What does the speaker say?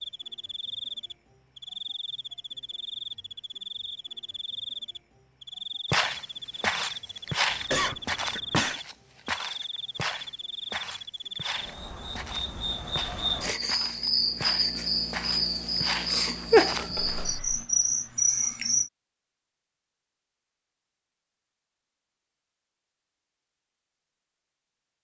(no speech)